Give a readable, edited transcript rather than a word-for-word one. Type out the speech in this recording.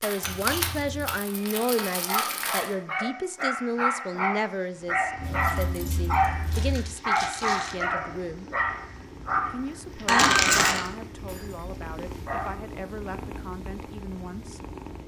There is one pleasure I know, Maggie, that your deepest dismalness will never resist, said Lucy, beginning to speak as soon as she entered the room. Can you suppose that I would not have told you all about it if I had ever left the convent even once?